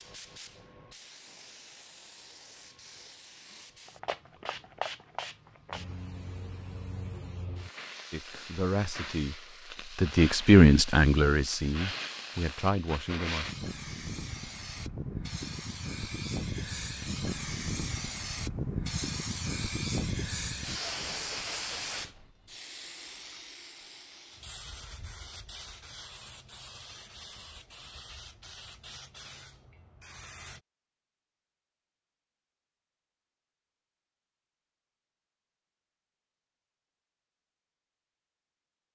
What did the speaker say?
Veracity that the experienced angler is seeing. We have tried washing them off.